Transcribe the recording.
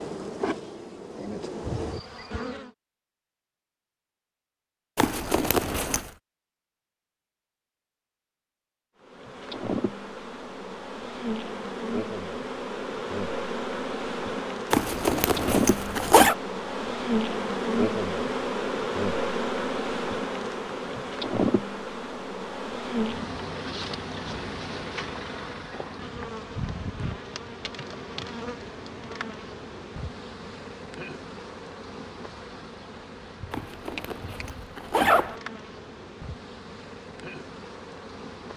Damn it.